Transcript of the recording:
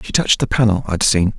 She touched the panel I'd seen,